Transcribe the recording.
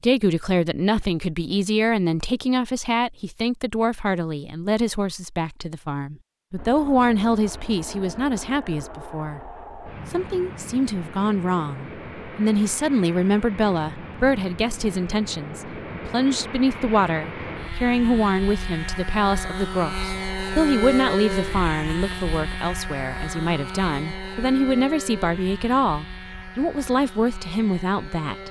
Daegu declared that nothing could be easier, and then taking off his hat, he thanked the dwarf heartily and led his horses back to the farm. But though Hwoarn held his peace, he was not as happy as before. Something seemed to have gone wrong, and then he suddenly remembered Bella. Bert had guessed his intentions, and plunged beneath the water, carrying Hwoarn with him to the palace of the Groth. Still, he would not leave the farm and look for work elsewhere, as he might have done, for then he would never see Barbiake at all. And what was life worth to him without that?